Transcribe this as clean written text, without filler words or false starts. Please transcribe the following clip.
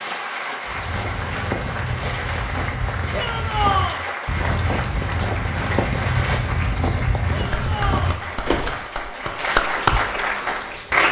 (no speech)